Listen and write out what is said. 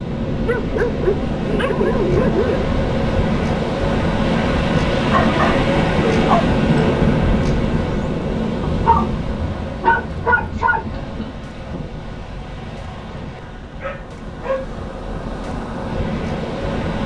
(no speech)